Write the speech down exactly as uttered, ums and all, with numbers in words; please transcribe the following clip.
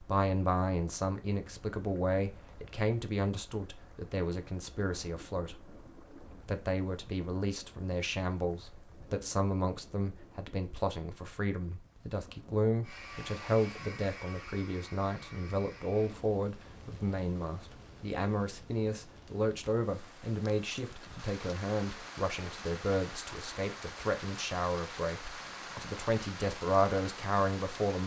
By and by, in some inexplicable way, it came to be understood that there was a conspiracy afloat, that they were to be released from their shambles, that some amongst them had been plotting for freedom. The dusky gloom which had held the deck on the previous night enveloped all forward of the mainmast. The amorous Phineas lurched over and made shift to take her hand, rushing to their berths to escape the threatened shower of grape. To the twenty desperadoes cowering before the